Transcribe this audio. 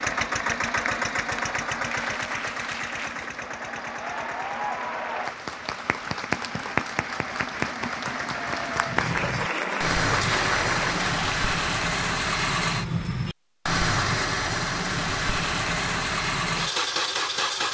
(no speech)